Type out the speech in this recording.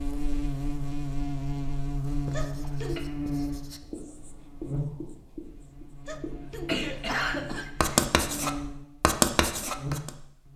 (no speech)